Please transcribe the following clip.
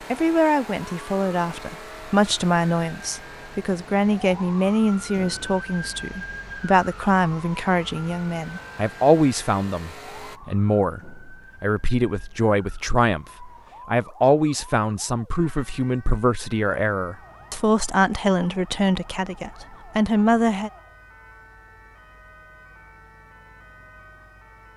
Everywhere I went he followed after, much to my annoyance, because Granny gave me many and serious talkings to about the crime of encouraging young men. I have always found them, and more. I repeat it with joy, with triumph. I have always found some proof of human perversity or error. Forced Aunt Helen to return to Kattegat, and her mother had